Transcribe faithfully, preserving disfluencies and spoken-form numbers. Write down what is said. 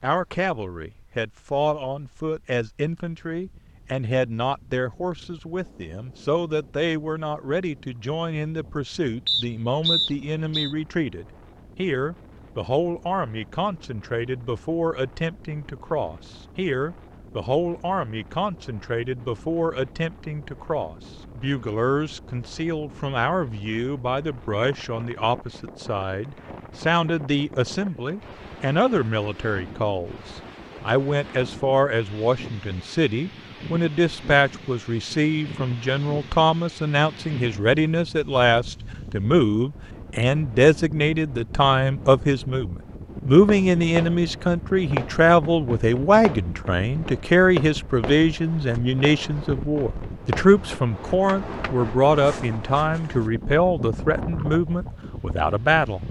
Our cavalry had fought on foot as infantry, and had not their horses with them, so that they were not ready to join in the pursuit the moment the enemy retreated. Here the whole army concentrated before attempting to cross. Here the whole army concentrated before attempting to cross. Buglers, concealed from our view by the brush on the opposite side, sounded the assembly and other military calls. I went as far as Washington City, when a dispatch was received from General Thomas announcing his readiness at last to move, and designated the time of his movement. Moving in the enemy's country, he traveled with a wagon train to carry his provisions and munitions of war. The troops from Corinth were brought up in time to repel the threatened movement without a battle.